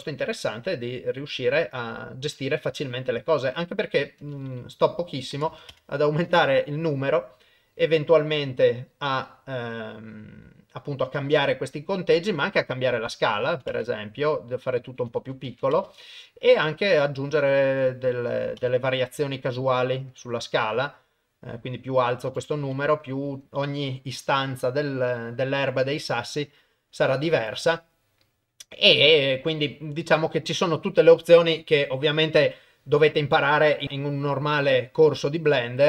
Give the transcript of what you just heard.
interessante di riuscire a gestire facilmente le cose, anche perché sto pochissimo ad aumentare il numero, eventualmente appunto a cambiare questi conteggi, ma anche a cambiare la scala, per esempio, devo fare tutto un po' più piccolo, e anche aggiungere delle variazioni casuali sulla scala, quindi più alzo questo numero, più ogni istanza dell'erba dei sassi sarà diversa, e quindi diciamo che ci sono tutte le opzioni che ovviamente dovete imparare in un normale corso di Blender.